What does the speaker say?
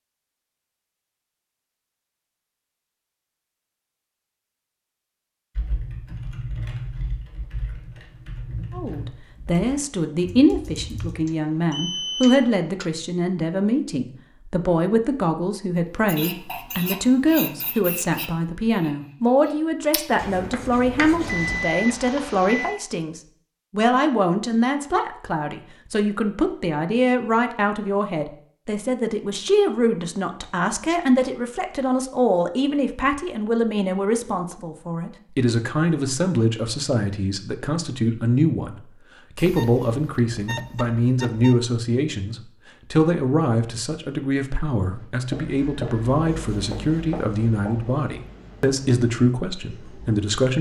There stood the inefficient-looking young man who had led the Christian Endeavour meeting, the boy with the goggles who had prayed, and the two girls who had sat by the piano. Maud, you addressed that note to Florrie Hamilton today instead of Florrie Hastings. Well, I won't, and that's flat, Cloudy, so you can put the idea right out of your head. They said that it was sheer rudeness not to ask her, and that it reflected on us all, even if Patty and Wilhelmina were responsible for it. It is a kind of assemblage of societies that constitute a new one, capable of increasing by means of new associations, till they arrive to such a degree of power as to be able to provide for the security of the united body. This is the true question, and the discussion